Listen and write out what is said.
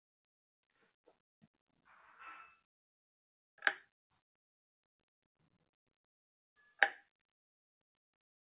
(no speech)